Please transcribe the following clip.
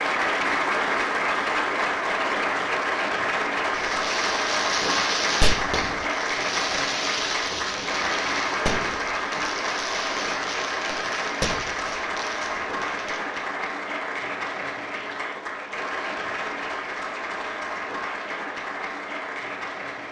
(no speech)